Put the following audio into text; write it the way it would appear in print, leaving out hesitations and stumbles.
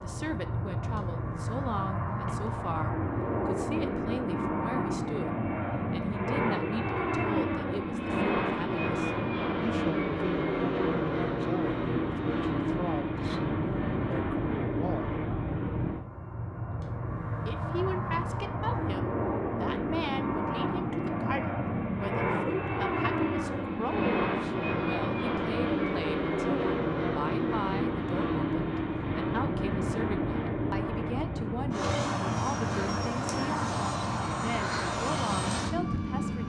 The servant who had traveled so long and so far could see it plainly from where he stood, and he did not need to be told that it was the fruit of happiness. He saw with the anxiety with which he throbbed to see me and make a reply. If he would ask it of him, that man would lead him to the garden where the fruit of happiness grows. Well, he played until, by and by, the door opened, and out came the serving man. He began to wonder about all the good things he had. Then, before long, he felt a pestering